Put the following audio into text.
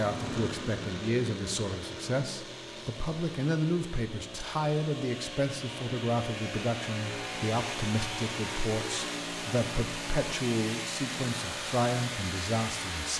After 2 expectant years of this sort of success, the public and then the newspapers, tired of the expensive photographic reproduction, the optimistic reports, the perpetual sequence of triumph and disaster and